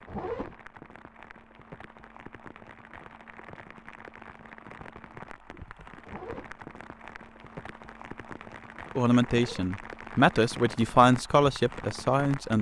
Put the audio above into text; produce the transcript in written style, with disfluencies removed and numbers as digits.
Ornamentation. Matters which define scholarship as science and